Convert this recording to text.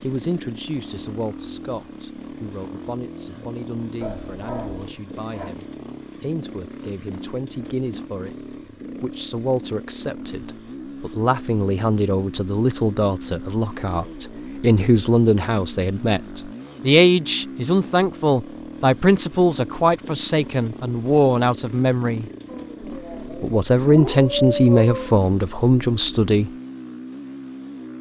He was introduced to Sir Walter Scott, who wrote the Bonnets of Bonnie Dundee for an annual issued by him. Ainsworth gave him 20 guineas for it, which Sir Walter accepted, but laughingly handed over to the little daughter of Lockhart, in whose London house they had met. "The age is unthankful, thy principles are quite forsaken and worn out of memory." But whatever intentions he may have formed of humdrum study,